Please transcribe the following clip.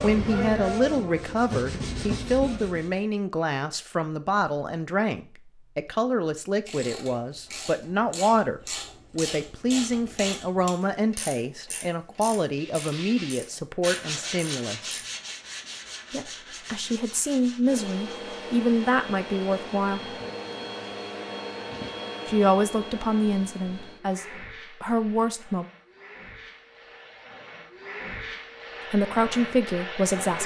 When he had a little recovered, he filled the remaining glass from the bottle and drank. A colorless liquid it was, but not water, with a pleasing faint aroma and taste, and a quality of immediate support and stimulus. Yet, as she had seen misery, even that might be worthwhile. She always looked upon the incident as her worst moment, and the crouching figure was exasperated.